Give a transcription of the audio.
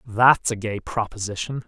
That's a gay proposition.